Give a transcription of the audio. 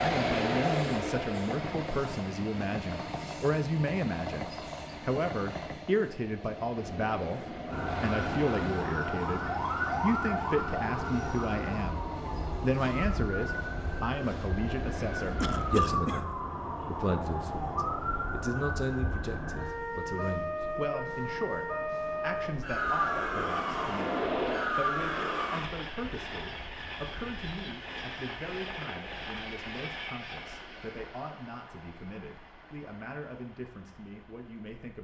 I am by no means such a mirthful person as you imagine, or as you may imagine. However, irritated by all this babble, and I feel that you are irritated, you think fit to ask me who I am. Then my answer is, I am a collegiate assessor. Yes, madam, replied Vollfront. It is not only projected, but arranged. Well, in short, actions that are, perhaps, committed, but which, as though purposely, occurred to me at the very time when I was most conscious that they ought not to be committed. A matter of indifference to me what you may think